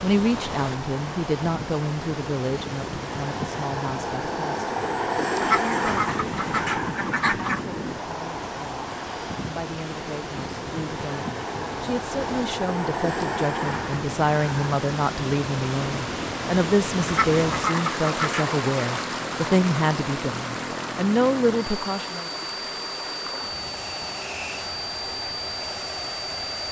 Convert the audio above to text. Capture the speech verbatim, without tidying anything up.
When he reached Allington he did not go into the village and up to the front of the small house by the pasture. Instead he went through the garden, passed over the pond steps, and by the end of the great house through the garden. She had certainly shown defective judgment in desiring her mother not to leave him alone, and of this Mrs. Dale soon felt herself aware. The thing had to be done, and no little precaution on